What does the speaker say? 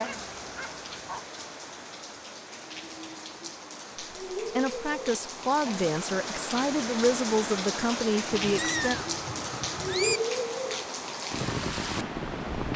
In a practice fog dancer excited the risibles of the company to the extent